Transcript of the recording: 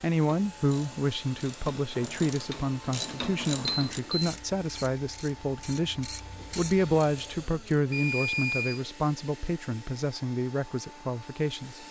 Anyone who, wishing to publish a treatise upon the constitution of the country, could not satisfy this threefold condition, would be obliged to procure the endorsement of a responsible patron possessing the requisite qualifications.